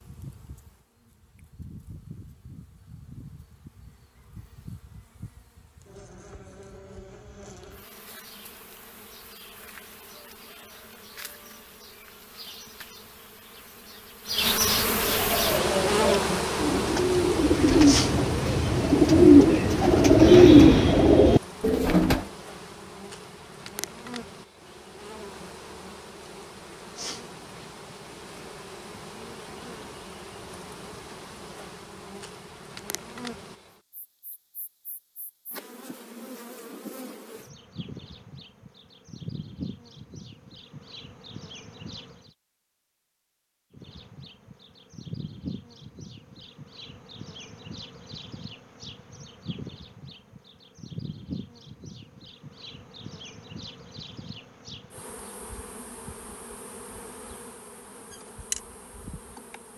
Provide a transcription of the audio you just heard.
(no speech)